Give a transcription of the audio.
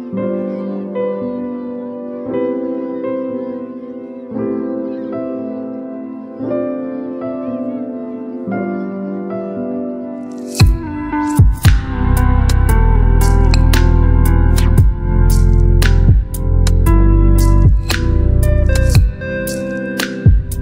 (no speech)